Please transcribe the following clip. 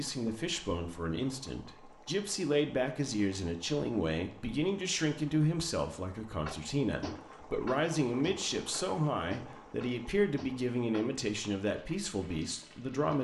Releasing the fishbone for an instant, Gypsy laid back his ears in a chilling way, beginning to shrink into himself like a concertina, but rising amidships so high that he appeared to be giving an imitation of that peaceful beast, the dromedary.